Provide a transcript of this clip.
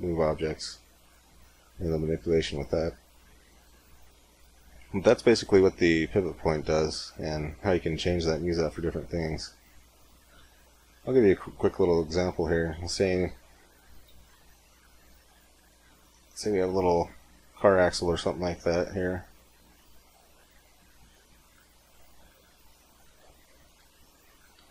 move objects, and the manipulation with that. But that's basically what the pivot point does, and how you can change that and use that for different things. I'll give you a quick little example here. Say we have a little car axle or something like that here.